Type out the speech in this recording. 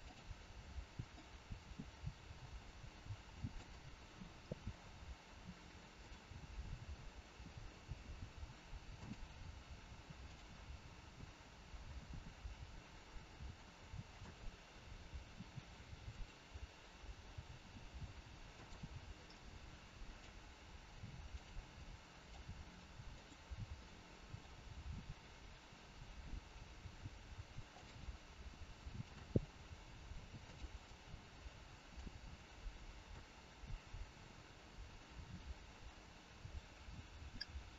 (no speech)